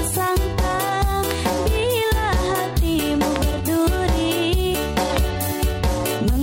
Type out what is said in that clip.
(no speech)